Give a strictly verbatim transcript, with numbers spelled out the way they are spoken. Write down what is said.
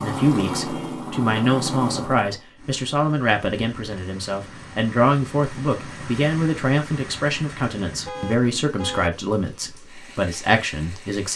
In a few weeks, to my no small surprise, Mister Solomon Rapid again presented himself, and drawing forth the book, began with a triumphant expression of countenance, very circumscribed limits, but its action is exceeding.